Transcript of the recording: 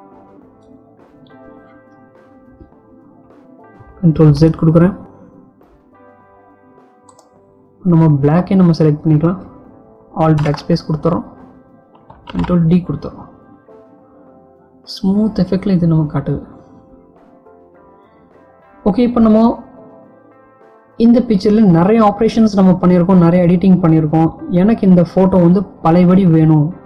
Ctrl Z கொடுக்கிறேன். நம்ம black நம்ம செலக்ட் பண்ணிக்கலாம். Alt backspace கொடுத்துறோம். Ctrl D கொடுத்துறோம். ஸ்மூத் எஃபெக்ட்ல இது நமக்கு காட்டுது. ஓகே, இப்போ நம்ம இந்த பிக்சர்ல நிறைய ஆப்ரேஷன்ஸ் நம்ம பண்ணியிருக்கோம், நிறைய எடிட்டிங் பண்ணியிருக்கோம். எனக்கு இந்த ஃபோட்டோ வந்து பழையபடி வேணும்,